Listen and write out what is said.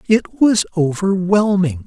It was overwhelming.